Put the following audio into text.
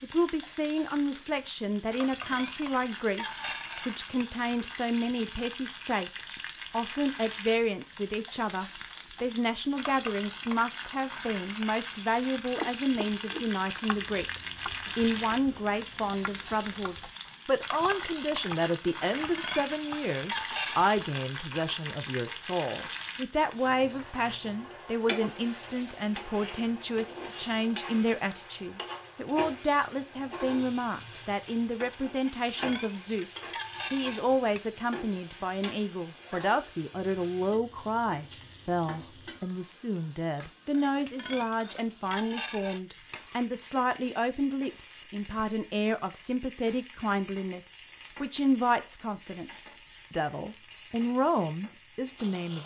It will be seen on reflection that in a country like Greece, which contained so many petty states, often at variance with each other, these national gatherings must have been most valuable as a means of uniting the Greeks in one great bond of brotherhood. But on condition that at the end of 7 years, I gain possession of your soul. With that wave of passion, there was an instant and portentous change in their attitude. It will doubtless have been remarked that in the representations of Zeus, he is always accompanied by an eagle. Twardowski uttered a low cry, fell, and was soon dead. The nose is large and finely formed, and the slightly opened lips impart an air of sympathetic kindliness, which invites confidence. Devil, in Rome, is the name of